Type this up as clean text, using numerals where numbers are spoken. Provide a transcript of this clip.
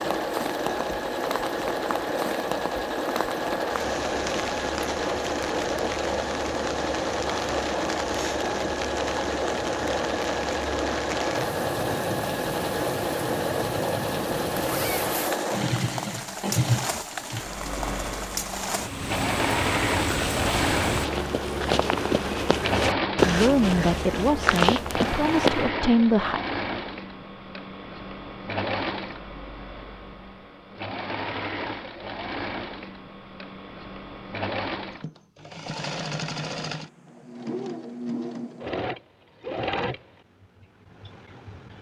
Learning that it was safe, he promised to obtain the hat.